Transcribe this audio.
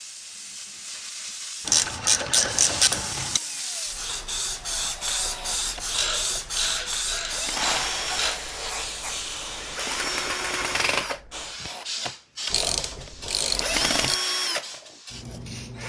(no speech)